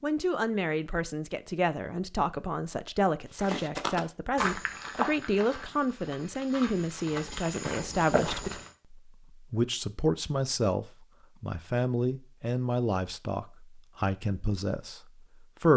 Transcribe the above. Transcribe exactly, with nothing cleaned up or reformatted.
When two unmarried persons get together and talk upon such delicate subjects as the present, a great deal of confidence and intimacy is presently established, which supports myself, my family, and my livestock I can possess.